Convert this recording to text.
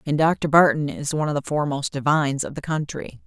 and Dr. Barton is one of the foremost divines of the country.